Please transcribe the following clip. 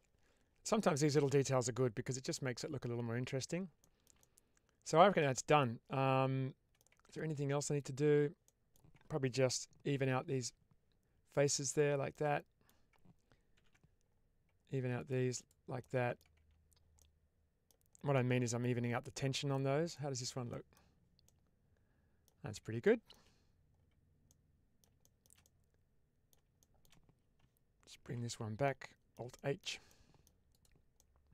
Sometimes these little details are good because it just makes it look a little more interesting. So I reckon that's done. Is there anything else I need to do? Probably just even out these faces there like that. Even out these like that. What I mean is I'm evening out the tension on those. How does this one look? That's pretty good. Just bring this one back, Alt-H.